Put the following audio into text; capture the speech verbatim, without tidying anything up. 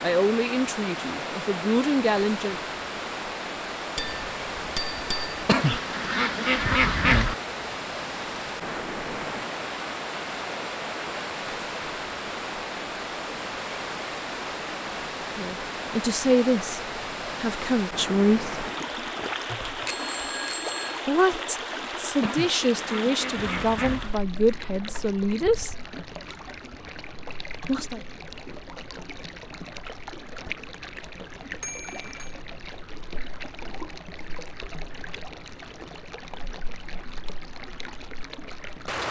I only entreat you, of a good and gallant gent... and to say this, have courage, Maurice. What? Seditious to wish to be governed by good heads or leaders? Must I...